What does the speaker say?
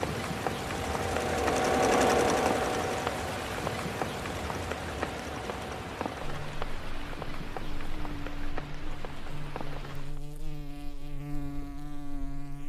(no speech)